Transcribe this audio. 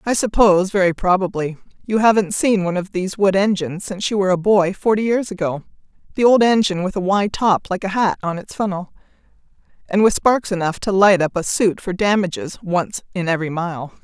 I suppose, very probably, you haven't seen one of these wood engines since you were a boy 40 years ago. The old engine with a wide top like a hat on its funnel, and with sparks enough to light up a suit for damages once in every mile.